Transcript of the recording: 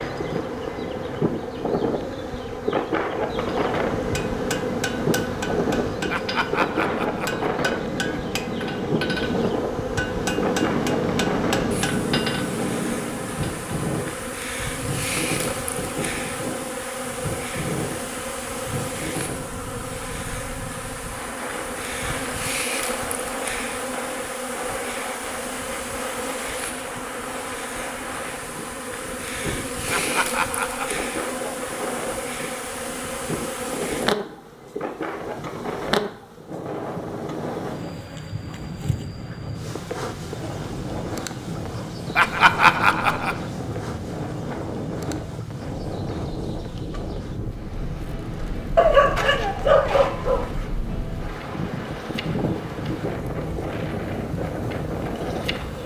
(no speech)